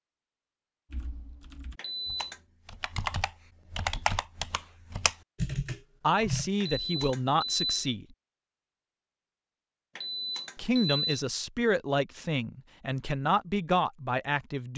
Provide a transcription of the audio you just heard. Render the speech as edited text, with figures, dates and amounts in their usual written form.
I see that he will not succeed. Kingdom is a spirit-like thing and cannot be got by active